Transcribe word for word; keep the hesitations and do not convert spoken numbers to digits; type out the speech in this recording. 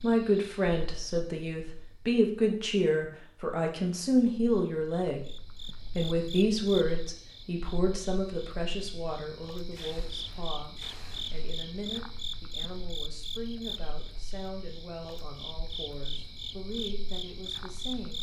"My good friend," said the youth, "be of good cheer, for I can soon heal your leg." And with these words he poured some of the precious water over the wolf's paw, and in a minute the animal was springing about, sound and well on all fours. Believed that it was the same